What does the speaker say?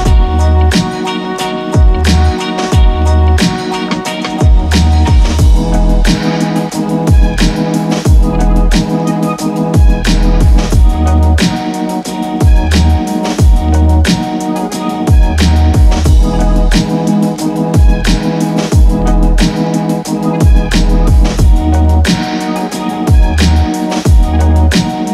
(no speech)